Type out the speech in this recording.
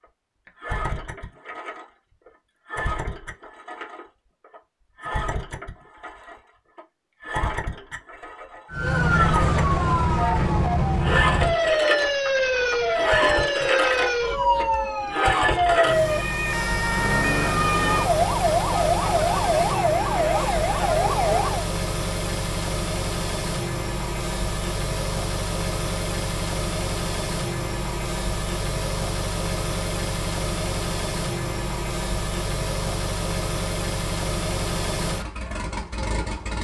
(no speech)